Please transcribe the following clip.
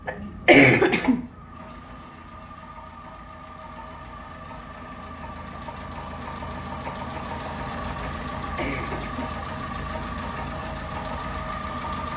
(no speech)